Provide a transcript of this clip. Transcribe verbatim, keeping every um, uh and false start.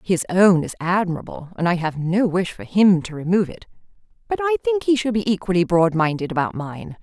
His own is admirable, and I have no wish for him to remove it. But I think he should be equally broad-minded about mine.